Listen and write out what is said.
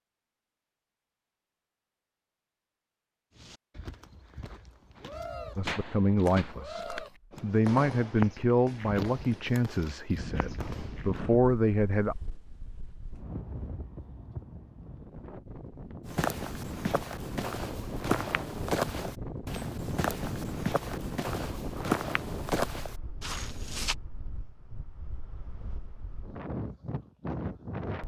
Thus becoming lifeless. They might have been killed by lucky chances, he said, before they had had